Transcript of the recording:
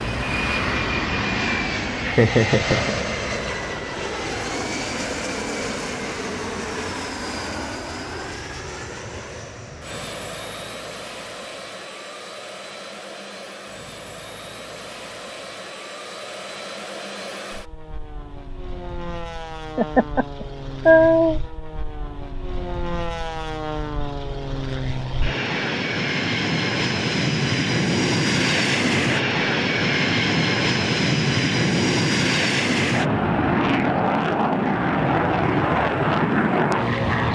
(no speech)